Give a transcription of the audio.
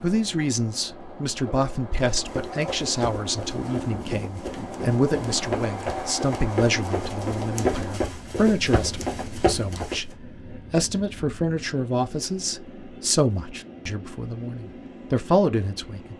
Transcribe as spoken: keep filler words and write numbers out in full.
For these reasons, Mister Boffin passed but anxious hours until evening came, and with it Mister Wang, stumping leisurely to the room and inquired, "Furniture estimate? So much. Estimate for furniture of offices? So much." Before the morning. There followed in its wake a